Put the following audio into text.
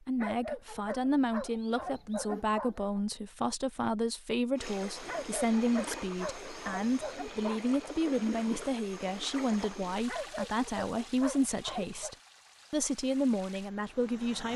And Meg, far down the mountain, looked up and saw Bag o' Bones, her foster father's favourite horse, descending with speed, and, believing it to be ridden by Mr. Hager, she wondered why, at that hour, he was in such haste. The city in the morning, and that will give you time